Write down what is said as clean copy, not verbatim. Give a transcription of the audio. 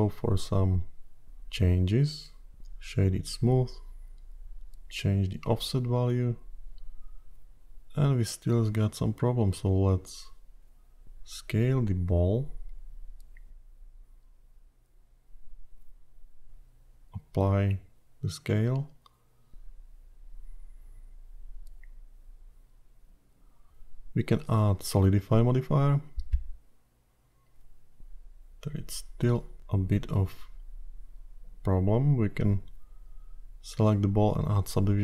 for some changes. Shade it smooth, change the offset value, and we still got some problems, so let's scale the ball, apply the scale, we can add solidify modifier. There is still a bit of problem. We can select the ball and add subdivision